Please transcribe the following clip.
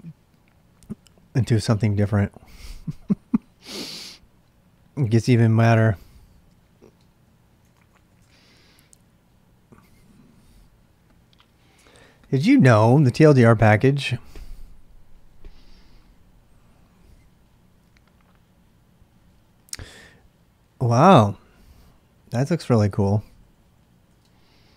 into something different. It gets even madder. Did you know the TLDR package wow, that looks really cool.